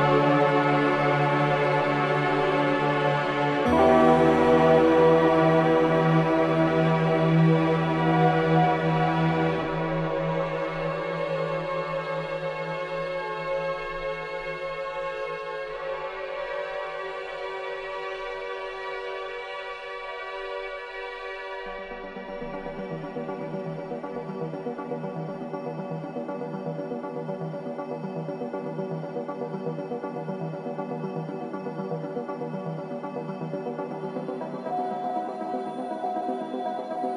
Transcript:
(no speech)